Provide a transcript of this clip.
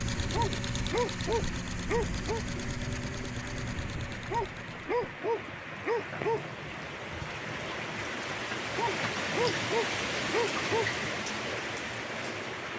(no speech)